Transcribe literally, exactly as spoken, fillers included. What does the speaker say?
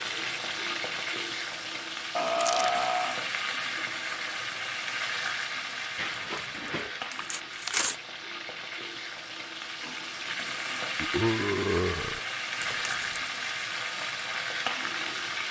Uh,